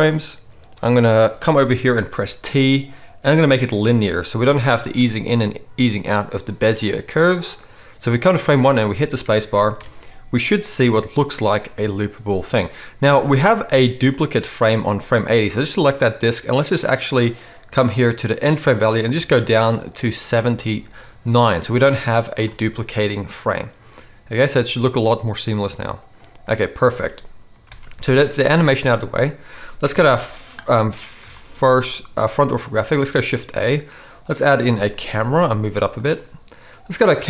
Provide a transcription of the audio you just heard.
frames. I'm gonna come over here and press T, and I'm gonna make it linear, so we don't have the easing in and easing out of the Bezier curves. So if we come to frame 1 and we hit the spacebar, we should see what looks like a loopable thing. Now we have a duplicate frame on frame 80, so just select that disk and let's just actually come here to the end frame value and just go down to 79, so we don't have a duplicating frame. Okay, so it should look a lot more seamless now. Okay, perfect. So the animation out of the way, let's get our first front orthographic. Let's go Shift A. Let's add in a camera and move it up a bit. Let's get a